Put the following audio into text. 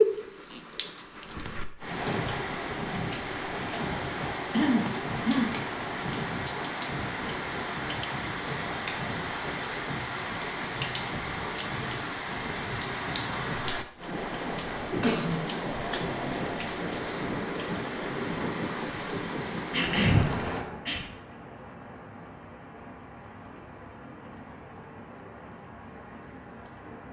(no speech)